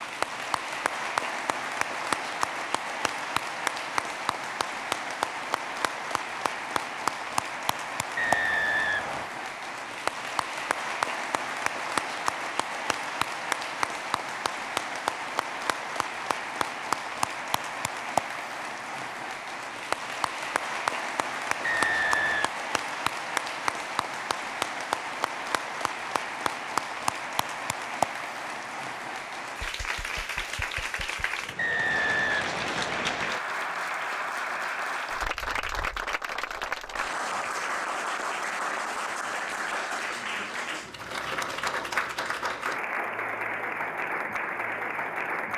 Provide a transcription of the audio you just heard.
(no speech)